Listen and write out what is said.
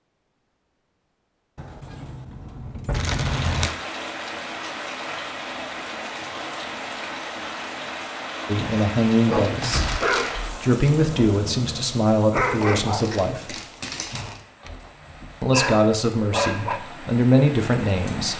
In a hanging place, dripping with dew, it seems to smile at the foolishness of life. Countless goddess of mercy, under many different names,